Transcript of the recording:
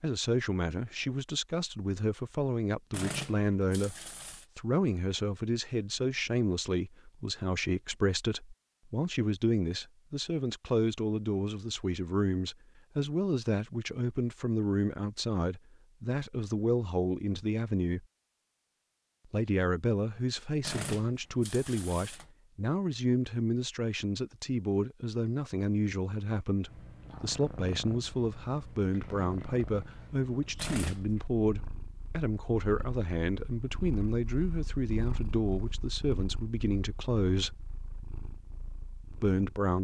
As a social matter, she was disgusted with her for following up the rich landowner. Throwing herself at his head so shamelessly was how she expressed it. While she was doing this, the servants closed all the doors of the suite of rooms, as well as that which opened from the room outside, that of the well-hole into the avenue. Lady Arabella, whose face had blanched to a deadly white, now resumed her ministrations at the tea-board as though nothing unusual had happened. The slop basin was full of half-burned brown paper, over which tea had been poured. Adam caught her other hand, and between them they drew her through the outer door which the servants were beginning to close. Burned brown